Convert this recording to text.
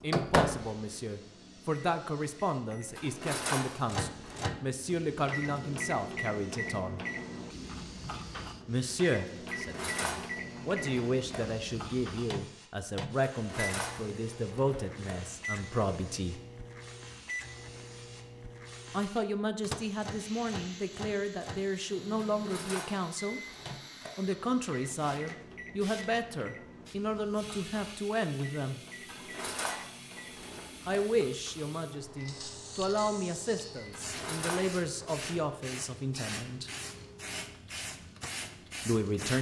Impossible, monsieur, for that correspondence is kept from the council. Monsieur le Cardinal himself carried it on. Monsieur, said the king, what do you wish that I should give you as a recompense for this devotedness and probity? I thought your majesty had this morning declared that there should no longer be a council. On the contrary, sire, you had better, in order not to have to end with them. I wish, your majesty, to allow me assistance in the labors of the office of intendant. Louis returned